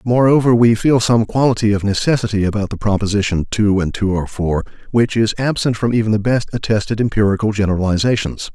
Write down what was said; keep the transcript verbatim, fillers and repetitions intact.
Moreover, we feel some quality of necessity about the proposition two and two are four, which is absent from even the best attested empirical generalizations.